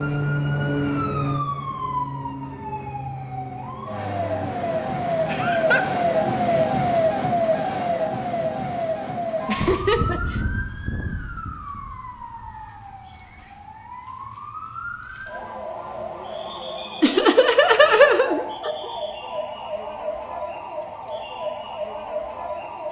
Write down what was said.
(no speech)